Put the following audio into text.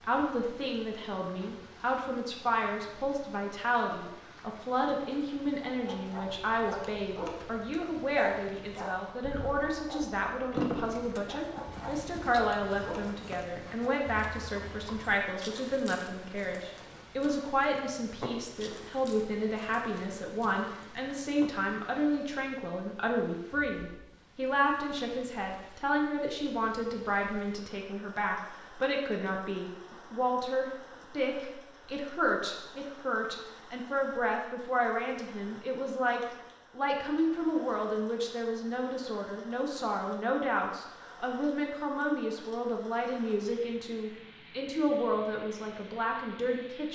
Out of the thing that held me, out from its fires pulsed vitality, a flood of inhuman energy in which I was bathed. Are you aware, Lady Isabel, that an order such as that would only puzzle a butcher?" Mr. Carlyle left them together, and went back to search for some trifles which had been left in the carriage. It was a quietness and peace that held within it a happiness at one and the same time utterly tranquil and utterly free. He laughed and shook his head, telling her that she wanted to bribe him into taking her back, but it could not be. "Walter, Dick, it hurt, and for a breath, before I ran to him, it was like coming from a world in which there was no disorder, no sorrow, no doubts, a rhythmic, harmonious world of light and music, into a world that was like a black and dirty kitchen